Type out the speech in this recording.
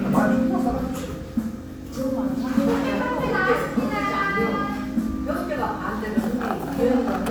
(no speech)